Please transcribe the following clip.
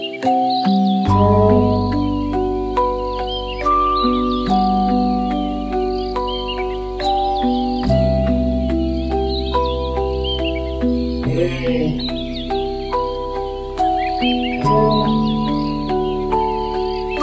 (no speech)